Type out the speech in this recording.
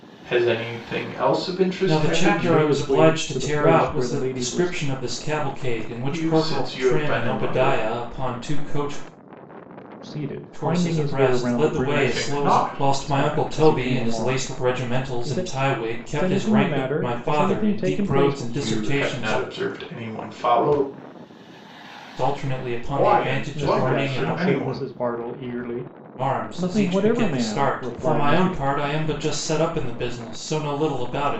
Has anything else of interest? Now, the chapter I was obliged to tear out was the description of this cavalcade, in which Corporal Trim and Obadiah, upon 2 coach horses abreast, led the way as slow as, whilst my Uncle Toby, in his laced regimentals and tie-wig, kept his rank with my father in deep roads and dissertations. You have not observed anyone follow? Alternately upon the advantage of running and Mrs. Bartle eagerly. Arms, as each began to start. For my own part, I am but just set up in the business, so know little about